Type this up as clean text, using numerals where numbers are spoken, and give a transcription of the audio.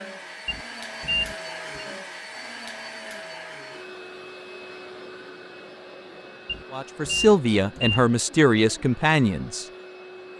Watch for Sylvia and her mysterious companions.